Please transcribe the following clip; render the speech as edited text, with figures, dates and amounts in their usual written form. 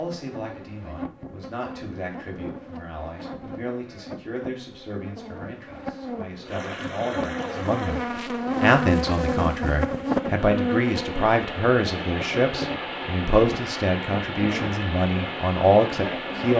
The policy of Lacedaemon was not to exact tribute from her allies, but merely to secure their subservience to her interests by establishing oligarchies among them. Athens, on the contrary, had by degrees deprived hers of their ships, and imposed instead contributions in money on all except Chios